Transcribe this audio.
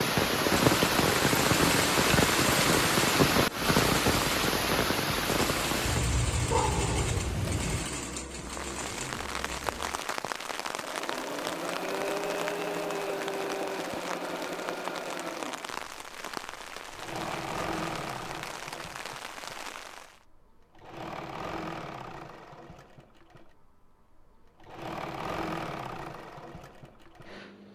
(no speech)